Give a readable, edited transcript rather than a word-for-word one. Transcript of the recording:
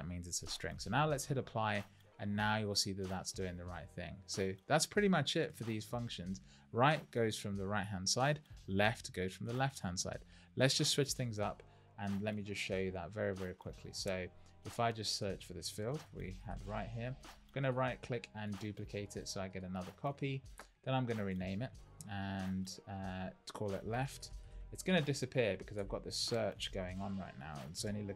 that means it's a string. So now let's hit apply, and now you'll see that that's doing the right thing. So that's pretty much it for these functions. Right goes from the right-hand side, left goes from the left-hand side. Let's just switch things up, and let me just show you that very, very quickly. So if I just search for this field we had right here, I'm going to right click and duplicate it so I get another copy. Then I'm going to rename it and call it left. It's going to disappear because I've got this search going on right now. It's only looking